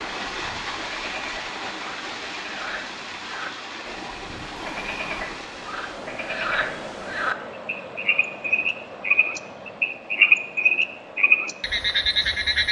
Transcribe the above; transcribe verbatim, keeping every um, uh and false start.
(no speech)